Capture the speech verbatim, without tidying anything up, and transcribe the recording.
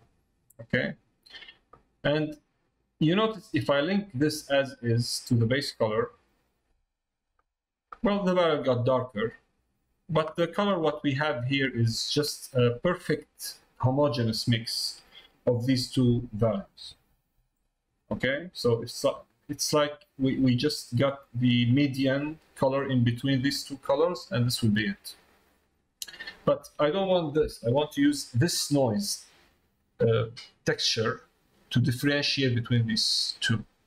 Okay, and you notice if I link this as is to the base color, well, the barrel got darker, but the color what we have here is just a perfect homogeneous mix of these two values. Okay, so it's it's like we, we just got the median color in between these two colors, and this will be it. But I don't want this. I want to use this noise uh, texture to differentiate between these two.